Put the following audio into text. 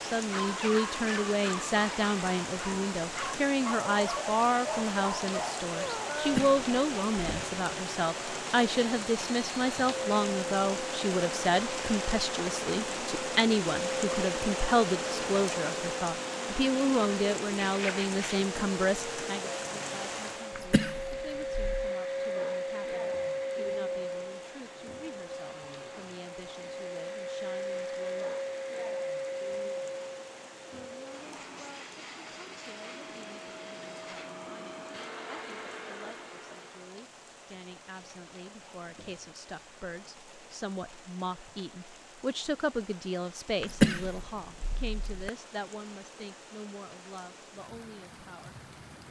Suddenly, Julie turned away and sat down by an open window, carrying her eyes far from the house and its stores. She wove no romance about herself. "I should have dismissed myself long ago," she would have said, tempestuously, to anyone who could have compelled the disclosure of her thought. The people who owned it were now living in the same cumbrous, magnificent lives in the country, but they would soon come up to live in the capital. She would not be able in truth to free herself from the ambition to live and shine in this world. Standing absently before a case of stuffed birds, somewhat moth-eaten, which took up a good deal of space in the little hall. Came to this, that one must think no more of love, but only of power.